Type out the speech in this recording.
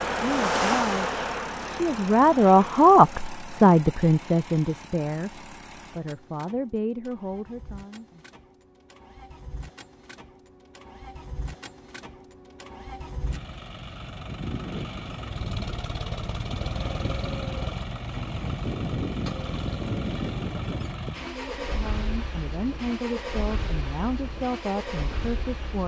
Oh, my, she is rather a hawk, sighed the Princess in despair, but her father bade her hold her tongue. And it untangled itself and wound itself up in perfect form.